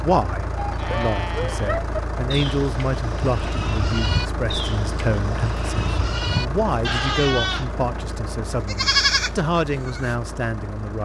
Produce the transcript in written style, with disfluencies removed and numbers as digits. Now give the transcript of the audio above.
"Why?" laughed, he said, and angels might have blushed at the rebuke expressed in his tone of emphasis. "Why did you go off from Barchester so suddenly?" Mr. Harding was now standing on the right.